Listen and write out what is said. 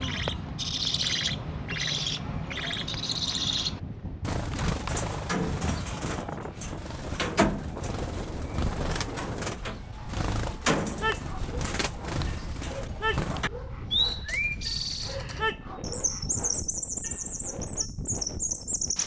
(no speech)